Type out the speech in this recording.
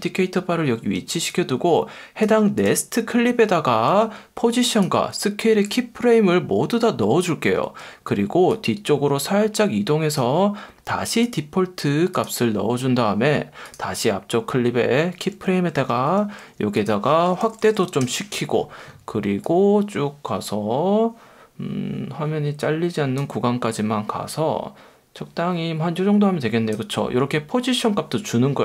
티케이터 바를 여기 위치시켜두고 해당 네스트 클립에다가 포지션과 스케일의 키프레임을 모두 다 넣어줄게요. 그리고 뒤쪽으로 살짝 이동해서 다시 디폴트 값을 넣어준 다음에 다시 앞쪽 클립에 키프레임에다가 여기에다가 확대도 좀 시키고 그리고 쭉 가서 화면이 잘리지 않는 구간까지만 가서 적당히 한 요 정도 하면 되겠네요. 그쵸? 이렇게 포지션 값도 주는 거예요.